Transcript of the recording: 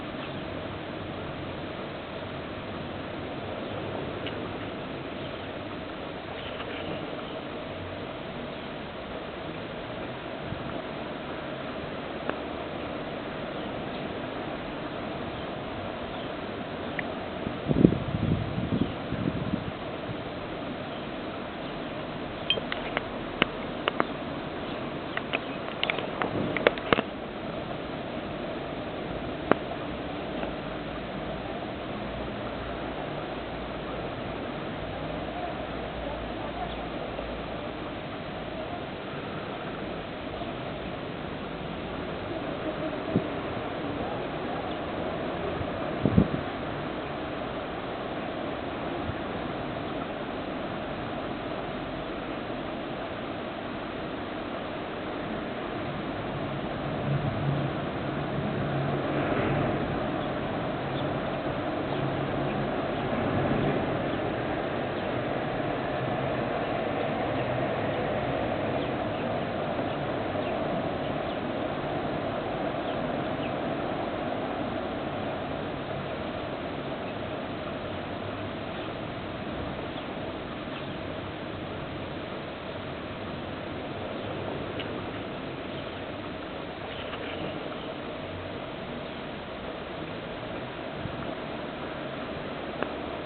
(no speech)